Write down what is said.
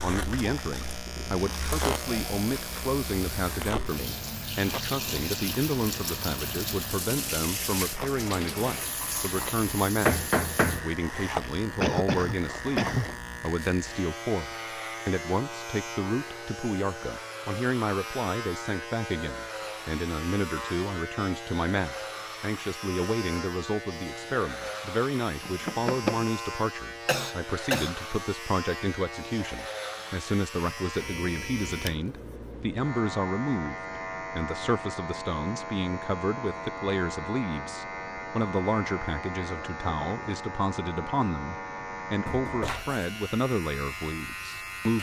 On re-entering, I would purposely omit closing the passage after me, and trusting that the indolence of the savages would prevent them from repairing my neglect, would return to my mast. Waiting patiently until all were again asleep, I would then steal forth, and at once take the route to Puliarca. On hearing my reply, they sank back again, and in a minute or two I returned to my mast, anxiously awaiting the result of the experiment. The very night which followed Marnie's departure, I proceeded to put this project into execution. As soon as the requisite degree of heat is attained, the embers are removed, and the surface of the stones being covered with thick layers of leaves, one of the larger packages of tutao is deposited upon them, and overspread with another layer of leaves. Move